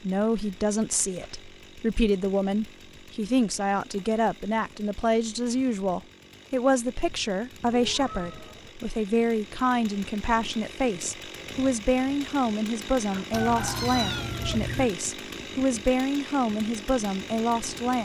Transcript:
No, he doesn't see it, repeated the woman. He thinks I ought to get up and act in the play just as usual. It was the picture of a shepherd, with a very kind and compassionate face, who was bearing home in his bosom a lost lamb, who was bearing home in his bosom a lost lamb.